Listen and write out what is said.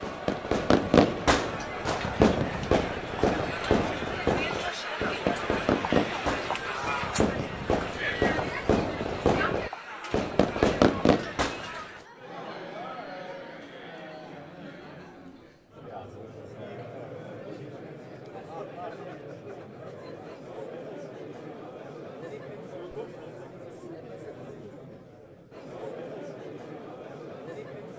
(no speech)